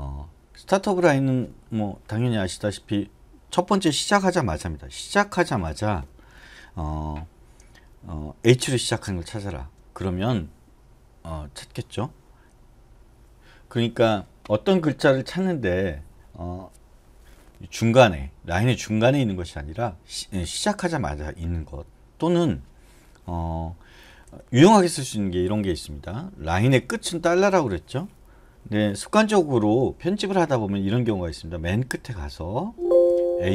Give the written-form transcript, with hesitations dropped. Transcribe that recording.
스타트업 라인은 뭐 당연히 아시다시피 첫 번째 시작하자마자입니다. 시작하자마자 H로 시작하는 걸 찾아라. 그러면 찾겠죠. 그러니까 어떤 글자를 찾는데 중간에, 라인의 중간에 있는 것이 아니라 시작하자마자 있는 것, 또는 유용하게 쓸 수 있는 게 이런 게 있습니다. 라인의 끝은 달러라고 그랬죠. 근데 습관적으로 편집을 하다 보면 이런 경우가 있습니다. 맨 끝에 가서